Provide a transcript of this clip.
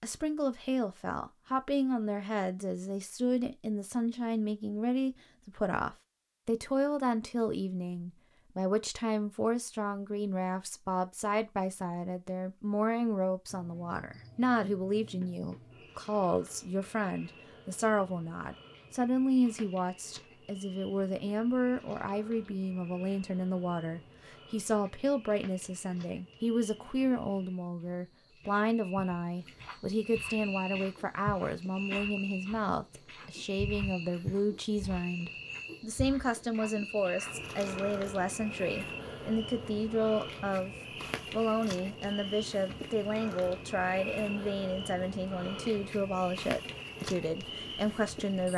A sprinkle of hail fell, hopping on their heads as they stood in the sunshine making ready to put off. They toiled on till evening, by which time 4 strong green rafts bobbed side by side at their mooring ropes on the water. Nod, who believed in you, calls your friend, the sorrowful Nod. Suddenly, as he watched, as if it were the amber or ivory beam of a lantern in the water, he saw a pale brightness ascending. He was a queer old Mulgar, blind of one eye, but he could stand wide awake for hours, mumbling in his mouth a shaving of their blue cheese rind. The same custom was in force as late as last century. In the cathedral of Bologna, and the Bishop de Langle tried in vain in 1722 to abolish it, and questioned their